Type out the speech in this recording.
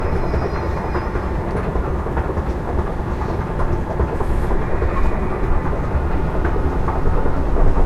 (no speech)